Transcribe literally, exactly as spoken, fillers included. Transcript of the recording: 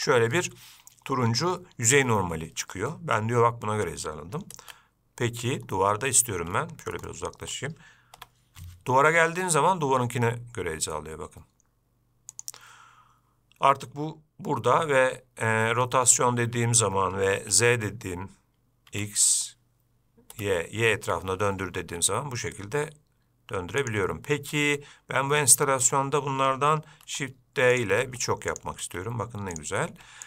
şöyle bir turuncu yüzey normali çıkıyor. Ben diyor bak buna göre hizaladım. Peki duvarda istiyorum ben. Şöyle biraz uzaklaşayım. Duvara geldiğin zaman duvarınkine göre hizalıyor bakın. Artık bu burada ve e, rotasyon dediğim zaman ve z dediğim x, y, y etrafında döndür dediğim zaman bu şekilde döndürebiliyorum. Peki ben bu enstalasyonda bunlardan Shift D ile birçok yapmak istiyorum. Bakın ne güzel.